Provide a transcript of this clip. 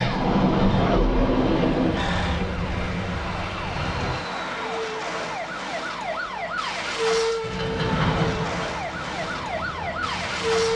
(no speech)